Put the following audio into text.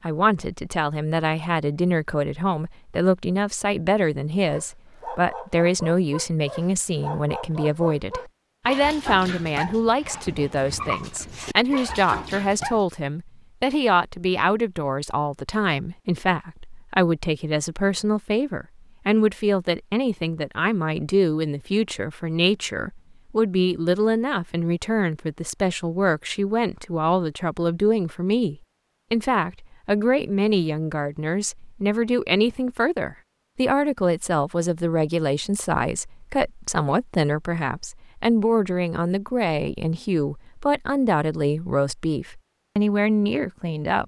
I wanted to tell him that I had a dinner coat at home that looked enough sight better than his, but there is no use in making a scene when it can be avoided. I then found a man who likes to do those things, and whose doctor has told him that he ought to be out of doors all the time. In fact, I would take it as a personal favor, and would feel that anything that I might do in the future for nature would be little enough in return for the special work she went to all the trouble of doing for me. In fact, a great many young gardeners never do anything further. The article itself was of the regulation size, cut somewhat thinner perhaps, and bordering on the gray in hue, but undoubtedly roast beef. Anywhere near cleaned up